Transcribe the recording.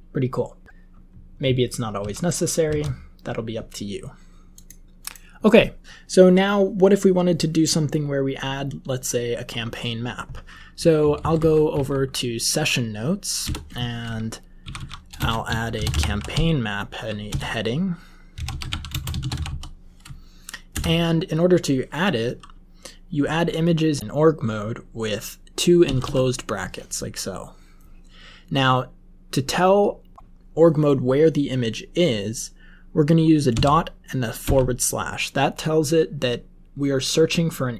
Pretty cool. Maybe it's not always necessary. That'll be up to you. Okay, so now what if we wanted to do something where we add, let's say, a campaign map? So I'll go over to session notes and I'll add a campaign map heading. And in order to add it, you add images in org mode with 2 enclosed brackets, like so. Now, to tell org mode where the image is, we're going to use a dot and a /. That tells it that we are searching for an